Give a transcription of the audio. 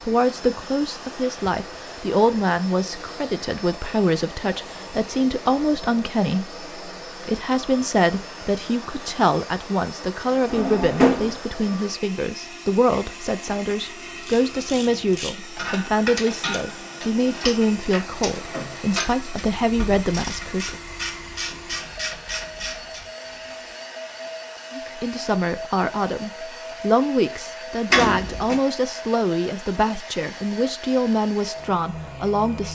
Towards the close of his life, the old man was credited with powers of touch that seemed almost uncanny. It has been said that he could tell at once the color of a ribbon placed between his fingers. "The world," said Saunders, "goes the same as usual, confoundedly slow." He made the room feel cold, in spite of the heavy red damask curtain. Into summer or autumn. Long weeks that dragged almost as slowly as the bath chair in which the old man was drawn along the